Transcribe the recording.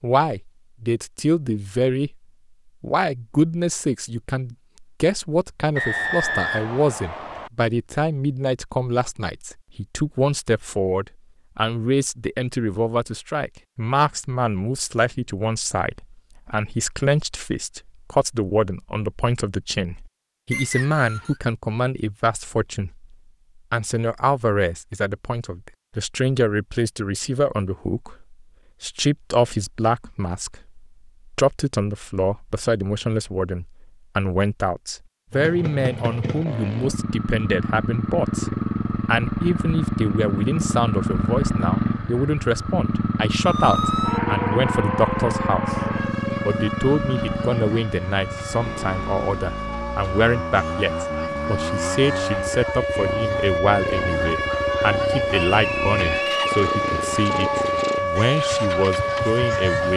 Why? Date till the very... Why, goodness sakes, you can guess what kind of a fluster I was in. By the time midnight come last night, he took one step forward and raised the empty revolver to strike. Masked man moved slightly to one side, and his clenched fist caught the warden on the point of the chin. He is a man who can command a vast fortune, and Senor Alvarez is at the point of it. The stranger replaced the receiver on the hook, stripped off his black mask, dropped it on the floor beside the motionless warden, and went out. Very men on whom you most depended have been bought, and even if they were within sound of your voice now, they wouldn't respond. I shot out and went for the doctor's house, but they told me he'd gone away in the night sometime or other and weren't back yet. But she said she'd set up for him a while anyway and keep the light burning so he could see it when she was going away.